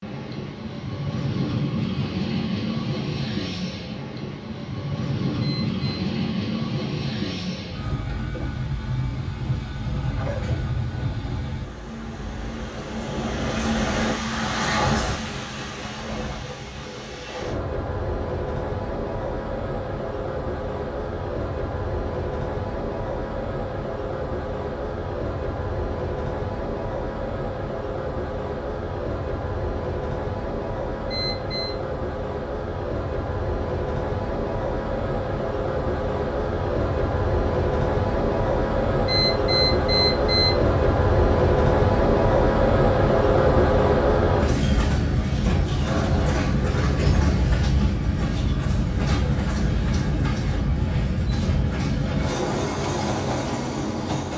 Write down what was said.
(no speech)